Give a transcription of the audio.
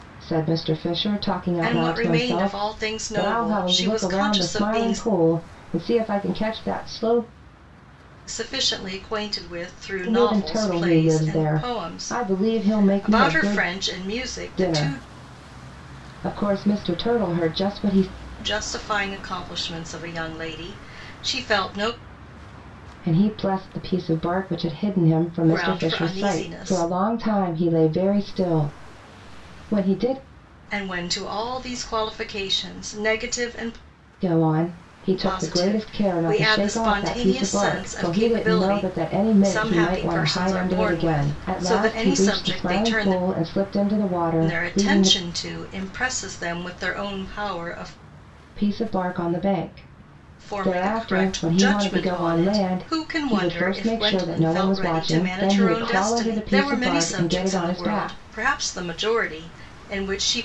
said Mr. Fisher, talking out loud to himself. And what remained of all things noble, she was conscious of being pool and see if I can catch that slow sufficiently acquainted with through novels, plays, and poems. I believe he'll make me about her French and music. The two, of course, Mr. Turtle heard just what he justifying accomplishments of a young lady. She felt no. And he blessed the piece of bark which had hidden him from Mr. Fisher's sight. For a long time he lay very still. When he did, and when to all these qualifications, negative and go on, he took the greatest care not to shake off that piece of bark, for he didn't know that at any minute he might want to hide under it again. At last he reached the Smiling Pool and slipped into the water. Their attention to impresses them with their own power of piece of bark on the bank. Thereafter, when he wanted to go on land, he would first make sure that no one was watching, then he would crawl under the piece of bark and get it on his back. Perhaps the majority, in which she